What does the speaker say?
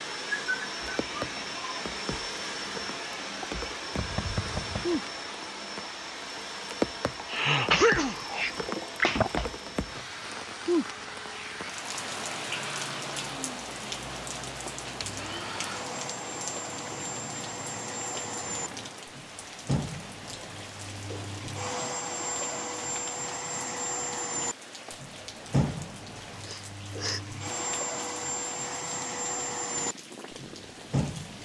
(no speech)